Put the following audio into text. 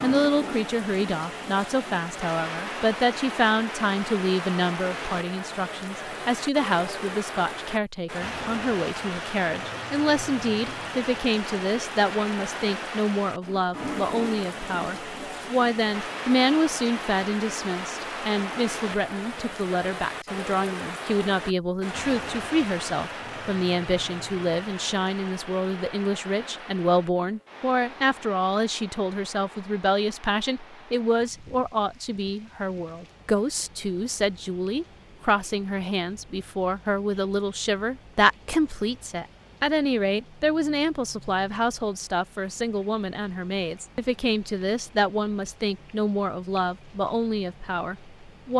and the little creature hurried off, not so fast, however, but that she found time to leave a number of parting instructions as to the house with the Scotch caretaker on her way to her carriage. Unless, indeed, if it came to this, that one must think no more of love, but only of power. Why then, the man was soon fed and dismissed, and Miss Le Breton took the letter back to the drawing room. She would not be able in truth to free herself from the ambition to live and shine in this world of the English rich and well-born, for, after all, as she told herself with rebellious passion, it was or ought to be her world. Ghosts, too, said Julie, crossing her hands before her with a little shiver. That completes it. At any rate, there was an ample supply of household stuff for a single woman and her maids. If it came to this, that one must think no more of love, but only of power.